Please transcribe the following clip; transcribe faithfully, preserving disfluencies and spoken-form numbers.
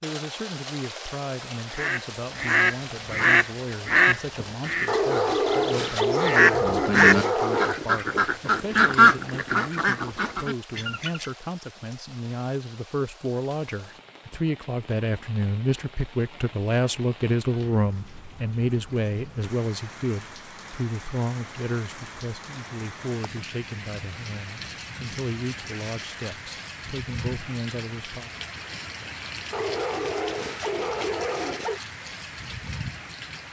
There was a certain degree of pride and importance about being wanted by one's lawyer in such a monstrous hole that was by no means displeasing to Mister Sparkle, especially as it might be reasonably supposed to enhance her consequence in the eyes of the first floor lodger. At three o'clock that afternoon Mister Pickwick took a last look at his little room, and made his way, as well as he could, through the throng of debtors who pressed eagerly forward to shake him by the hand, until he reached the lodge steps, taking both hands out of his pockets.